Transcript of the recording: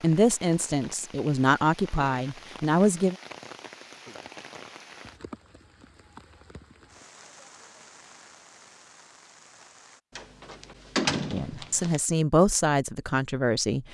In this instance, it was not occupied, and I was given has seen both sides of the controversy